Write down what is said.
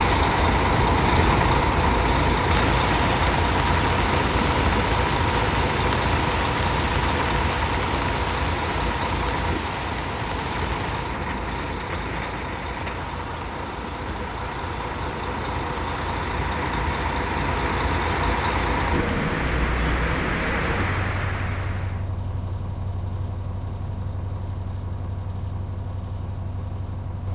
(no speech)